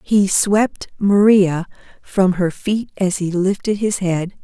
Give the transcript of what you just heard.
He swept Maria from her feet as he lifted his head.